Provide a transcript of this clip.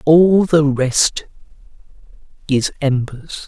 All the rest is embers.